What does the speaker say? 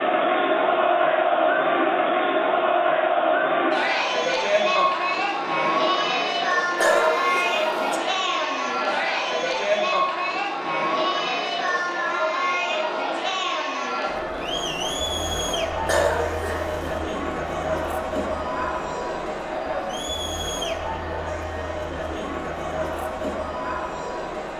(no speech)